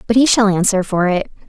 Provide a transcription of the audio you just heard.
but he shall answer for it.